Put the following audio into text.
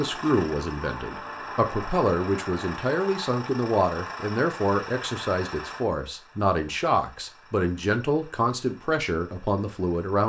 the screw was invented, a propeller which was entirely sunk in the water and therefore exercised its force, not in shocks, but in gentle, constant pressure upon the fluid around it.